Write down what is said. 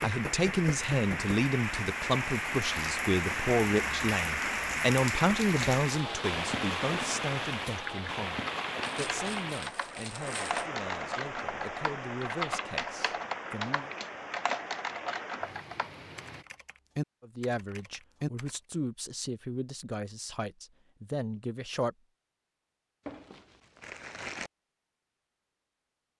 I had taken his hand to lead him to the clump of bushes where the poor wretch lay, and on parting the boughs and twigs, we both started back in horror. That same night, and however 2 hours later, occurred the reverse case. Of the average, or who stoops as if he would disguise his height, then give a sharp